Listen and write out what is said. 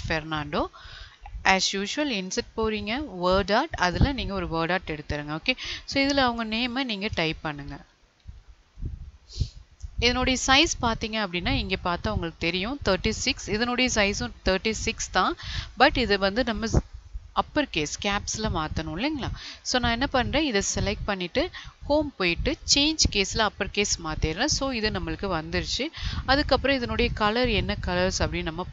Fernando. As usual insert போறீங்க word art அதுல நீங்க ஒரு word art எடுத்துருங்க ஓகே சோ இதுல அவங்க நேம் நீங்க டைப் பண்ணுங்க இதனுடைய சைஸ் பாத்தீங்க அப்படினா இங்க பார்த்தா உங்களுக்கு தெரியும் 36 இதனுடைய சைஸும் 36 தான் பட் இது வந்து நம்ம upper case caps ல மாத்தணும் இல்லீங்களா சோ நான் என்ன பண்றேன் இத செலக்ட் பண்ணிட்டு home போயிட்டு change case ல upper case மாத்திறேன் சோ இது நமக்கு வந்துருச்சு அதுக்கு அப்புறம் இதனுடைய கலர் என்ன கலர்ஸ் அப்படி நம்ம